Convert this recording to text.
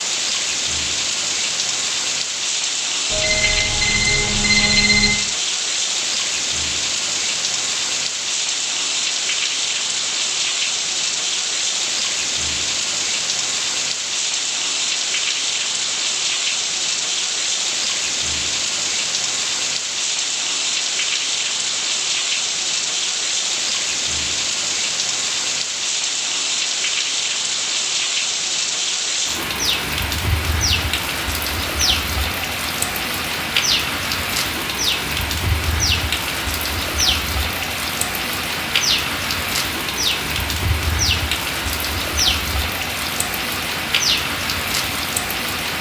(no speech)